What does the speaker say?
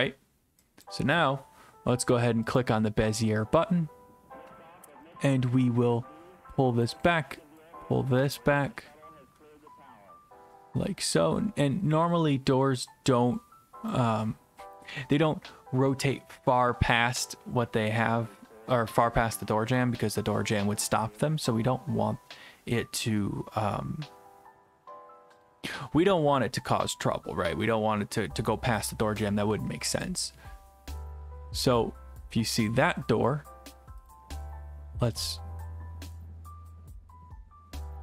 right? So now let's go ahead and click on the Bezier button, and we will pull this back like so. And normally doors don't they don't rotate far past what they have, or far past the door jamb, because the door jamb would stop them. So we don't want it to cause trouble, right? We don't want it to go past the door jamb. That wouldn't make sense. So if you see that door, let's